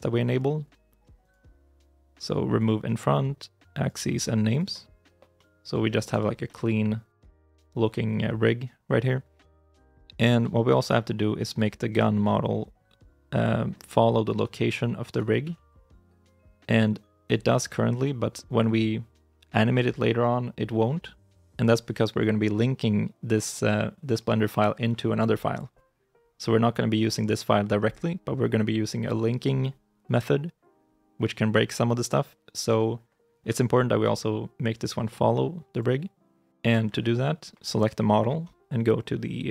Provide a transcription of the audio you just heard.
that we enable. So remove in front, axes, and names. So we just have like a clean looking rig right here. And what we also have to do is make the gun model follow the location of the rig. And it does currently, but when we animate it later on, it won't. And that's because we're going to be linking this Blender file into another file. So we're not going to be using this file directly, but we're going to be using a linking method, which can break some of the stuff. So it's important that we also make this one follow the rig. And to do that, select the model and go to the